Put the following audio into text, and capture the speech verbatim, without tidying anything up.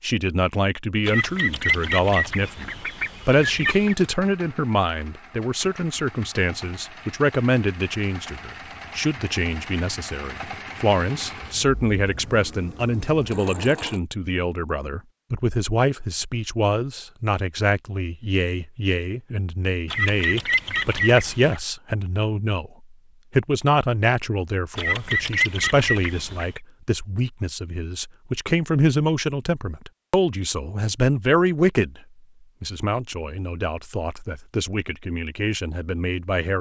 She did not like to be untrue to her gallant nephew, but as she came to turn it in her mind, there were certain circumstances which recommended the change to her, should the change be necessary. Florence certainly had expressed an unintelligible objection to the elder brother, but with his wife his speech was, not exactly yea, yea, and nay, nay, but yes, yes, and no, no. It was not unnatural, therefore, that she should especially dislike this weakness of his, which came from his emotional temperament. "Told you so" has been very wicked. Missus Mountjoy no doubt thought that this wicked communication had been made by Harry